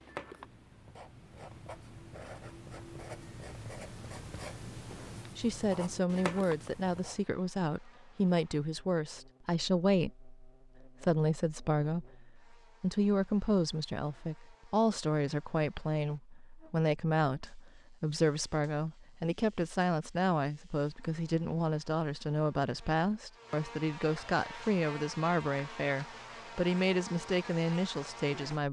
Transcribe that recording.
She said in so many words that now the secret was out, he might do his worst. "I shall wait," suddenly said Spargo, "until you are composed, Mr. Elphick." "All stories are quite plain when they come out," observed Spargo, "and he kept his silence now, I suppose, because he didn't want his daughters to know about his past, or that he'd go scot-free over this Marbury affair. But he made his mistake in the initial stages, my